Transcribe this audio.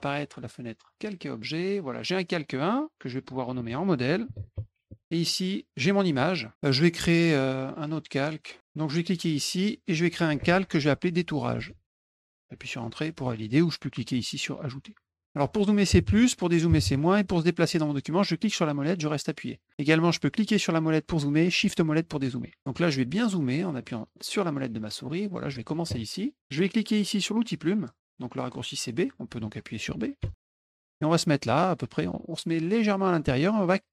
apparaître la fenêtre calque et objet. Voilà, j'ai un calque 1 que je vais pouvoir renommer en modèle. Et ici, j'ai mon image. Je vais créer un autre calque. Donc je vais cliquer ici et je vais créer un calque que je vais appeler détourage. J'appuie sur Entrée pour valider, ou je peux cliquer ici sur Ajouter. Alors pour zoomer c'est plus, pour dézoomer c'est moins, et pour se déplacer dans mon document, je clique sur la molette, je reste appuyé. Également, je peux cliquer sur la molette pour zoomer, Shift molette pour dézoomer. Donc là, je vais bien zoomer en appuyant sur la molette de ma souris. Voilà, je vais commencer ici. Je vais cliquer ici sur l'outil plume. Donc le raccourci c'est B, on peut donc appuyer sur B. Et on va se mettre là, à peu près, on se met légèrement à l'intérieur, on va